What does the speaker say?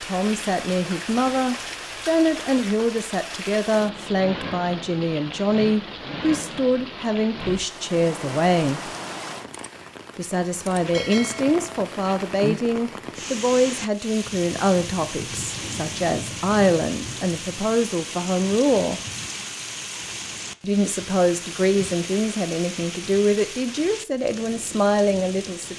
Tom sat near his mother. Janet and Hilda sat together, flanked by Jimmy and Johnny, who stood having pushed chairs away. To satisfy their instincts for father baiting, the boys had to include other topics, such as Ireland and the proposal for home rule. "You didn't suppose degrees and things had anything to do with it, did you?" said Edwin, smiling a little